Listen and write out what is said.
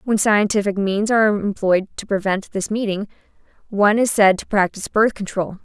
When scientific means are employed to prevent this meeting, one is said to practice birth control.